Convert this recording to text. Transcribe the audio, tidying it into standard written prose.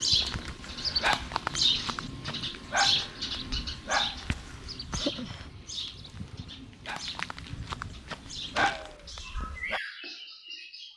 (no speech)